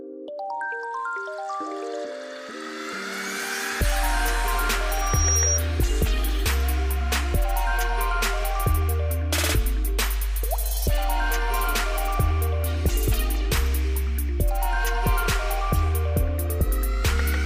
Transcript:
(no speech)